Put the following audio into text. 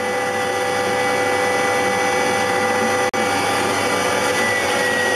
(no speech)